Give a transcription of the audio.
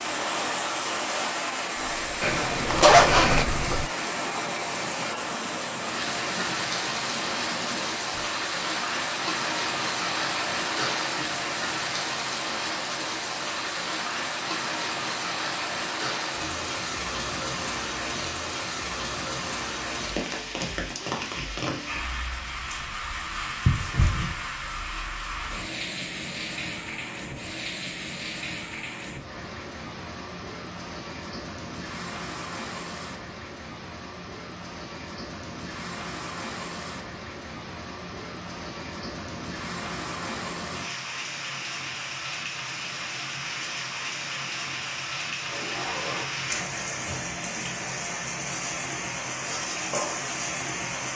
(no speech)